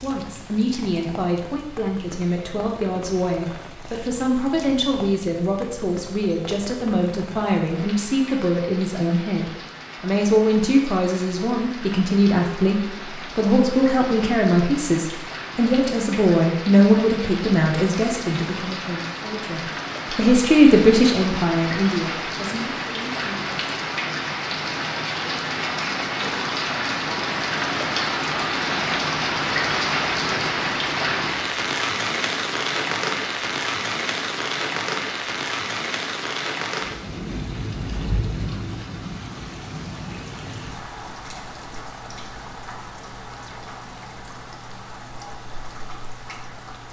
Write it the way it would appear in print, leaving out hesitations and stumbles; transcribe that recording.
Once, a mutineer fired point-blank at him at 12 yards away, but for some providential reason Robert's horse reared just at the moment of firing and received the bullet in his own head. "I may as well win 2 prizes as 1, he continued affably, "for the horse will help me carry my pieces." And yet, as a boy, no one would have picked him out as destined to become a famous soldier. The history of the British Empire in India doesn't